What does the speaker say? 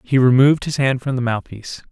He removed his hand from the mouthpiece.